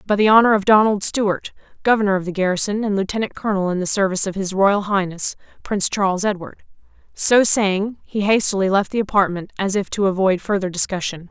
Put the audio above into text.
by the honor of Donald Stewart, Governor of the garrison and Lieutenant Colonel in the service of His Royal Highness, Prince Charles Edward. So saying, he hastily left the apartment as if to avoid further discussion.